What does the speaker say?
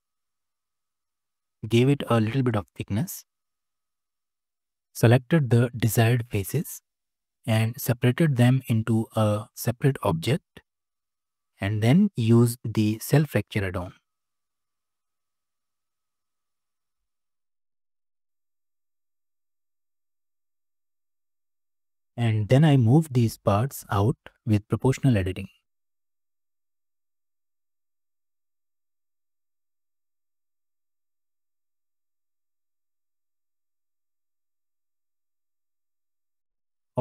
gave it a little bit of thickness, selected the desired faces and separated them into a separate object, and then used the cell fracture add-on. And then I moved these parts out with proportional editing.